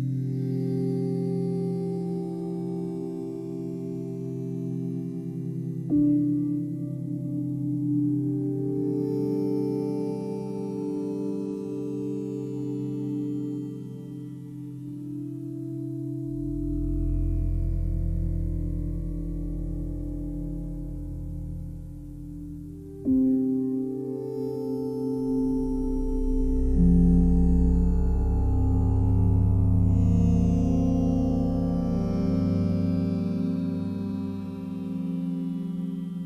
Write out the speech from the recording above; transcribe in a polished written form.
(no speech)